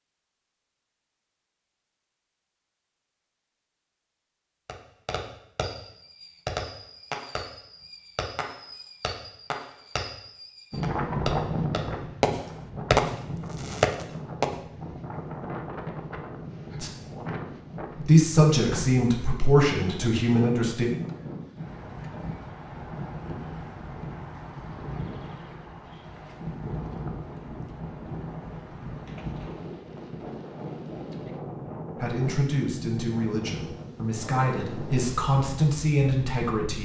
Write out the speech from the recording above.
These subjects seemed proportioned to human understanding. Had introduced into religion, or misguided, his constancy and integrity